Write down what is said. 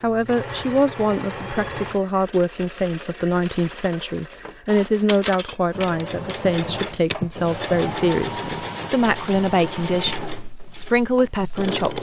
However, she was one of the practical, hard-working saints of the 19th century, and it is no doubt quite right that the saints should take themselves very seriously. The mackerel in a baking dish. Sprinkle with pepper and chopped